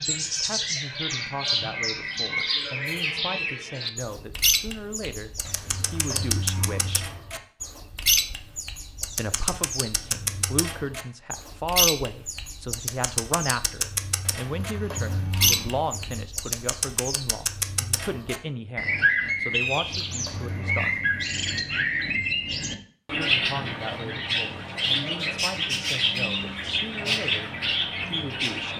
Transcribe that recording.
Since Captain had heard him talking that way before, and knew in spite of his saying no that sooner or later he would do as she wished. Then a puff of wind came and blew Curdken's hat far away, so that he had to run after it, and when he returned, he had long finished putting up her golden locks, and he couldn't get any hair, so they watched the beast till it was dark. Curdken talking that way before, and knew in spite of his saying no that sooner or later he would do as she wished.